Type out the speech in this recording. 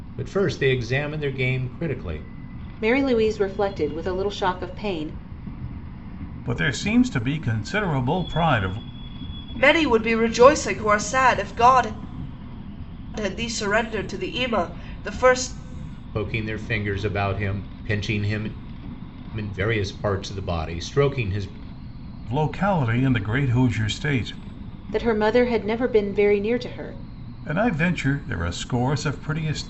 But first they examined their game critically. Mary Louise reflected with a little shock of pain. But there seems to be considerable pride of... Many would be rejoicing who are sad if God had thee surrendered to the Ima, the first... Poking their fingers about him, pinching him in various parts of the body, stroking his... locality in the great Hoosier state. That her mother had never been very near to her. And I venture there are scores of prettiest